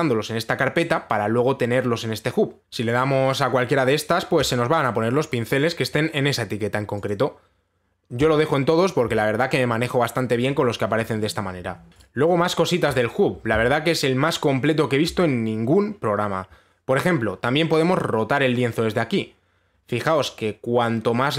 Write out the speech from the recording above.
en esta carpeta para luego tenerlos en este hub. Si le damos a cualquiera de estas, pues se nos van a poner los pinceles que estén en esa etiqueta en concreto. Yo lo dejo en todos porque la verdad que me manejo bastante bien con los que aparecen de esta manera. Luego más cositas del hub, la verdad que es el más completo que he visto en ningún programa. Por ejemplo, también podemos rotar el lienzo desde aquí. Fijaos que cuanto más